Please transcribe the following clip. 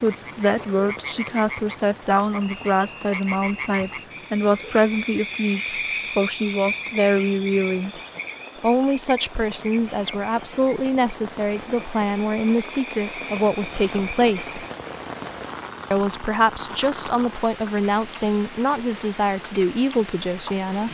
With that word she cast herself down on the grass by the mount-side, and was presently asleep, for she was very weary. Only such persons as were absolutely necessary to the plan were in the secret of what was taking place. Pierre was perhaps just on the point of renouncing, not his desire to do evil to Josiana,